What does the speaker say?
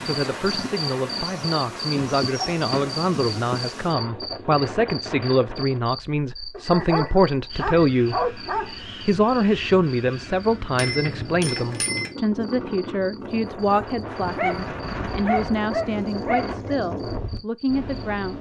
so that the first signal of 5 knocks means Agrafena Alexandrovna has come, while the second signal of 3 knocks means something important to tell you. His Honor has shown me them several times and explained them. Of the future, Jude's walk had slackened, and he was now standing quite still, looking at the ground.